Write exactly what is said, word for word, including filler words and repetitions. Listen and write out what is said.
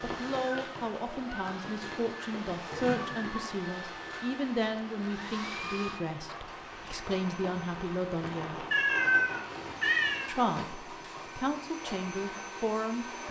But lo, how oftentimes misfortune doth search and pursue us, even then when we think to be at rest!" exclaims the unhappy Laudonnière. Trave, Council Chamber, Forum,